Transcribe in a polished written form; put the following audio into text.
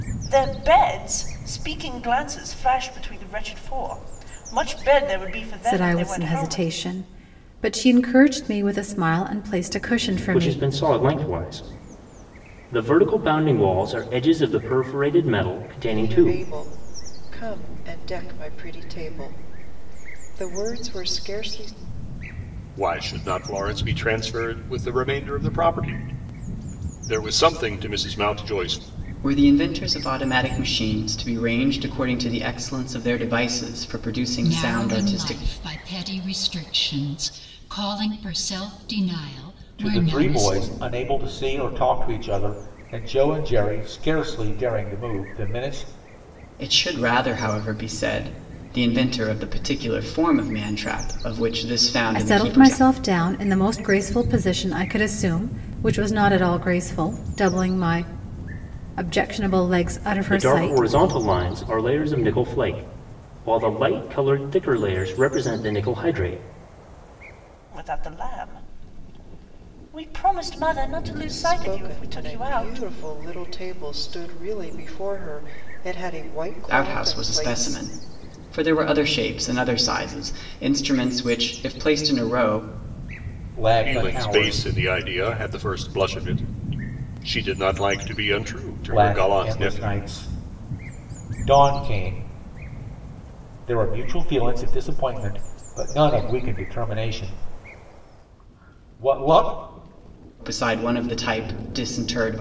Their beds? Speaking glances flashed between the wretched four. Much bed there would be for them, said I with some hesitation. But she encouraged me with a smile and placed a cushion for me. Which has been sawed lengthwise. The vertical bounding walls are edges of the perforated metal containing tube. Come and deck my pretty table. The words were scarcely... Why should not Florence be transferred with the remainder of the property? There was something to Mrs. Mountjoy's... Were the inventors of automatic machines to be ranged according to the excellence of their devices for producing sound artistic... life by petty restrictions, calling for self-denial... To the three boys, unable to see or talk to each other, and Joe and Jerry scarcely daring to move, the minutes... It should rather, however, be said, the inventor of the particular form of man-trap of which this found in the keeper's... I settled myself down in the most graceful position I could assume, which was not at all graceful, doubling my objectionable legs out of her sight. The dark horizontal lines are layers of nickel flake, while the light-colored thicker layers represent the nickel hydrate. Without the lamb. We promised Mother not to lose sight of you if we took you out. A beautiful little table stood really before her. It had a white cloth. Outhouse was a specimen, for there were other shapes and other sizes, instruments which, if placed in a row... Elaine's base in the idea had the first blush of it. She did not like to be untrue to her gallant nephew. Nights. Dawn came. There were mutual feelings of disappointment, but none of weakened determination. What luck? Beside one of the type disinterred